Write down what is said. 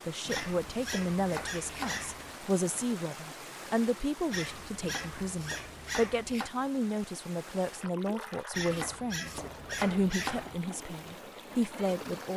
The ship who had taken Minella to his house was a sea robber, and the people wished to take him prisoner. But getting timely notice from the clerks in the law courts who were his friends, and whom he kept in his pay, he fled with all